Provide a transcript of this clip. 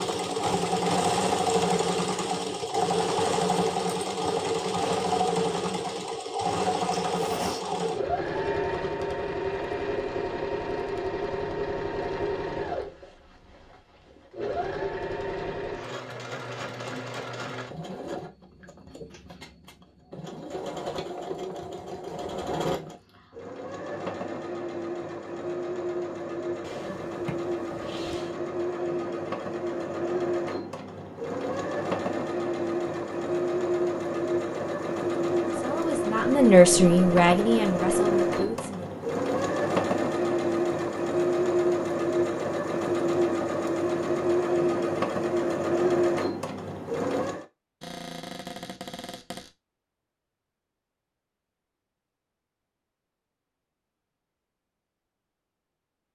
In the nursery, Raggedy Ann wrestled with Boots.